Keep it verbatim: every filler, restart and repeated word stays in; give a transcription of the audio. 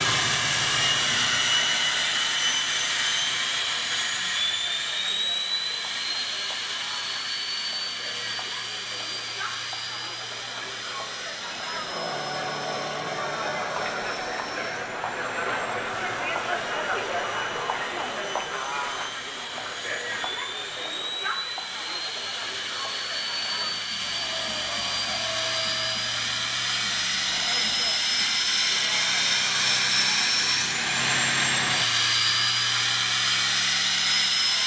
(no speech)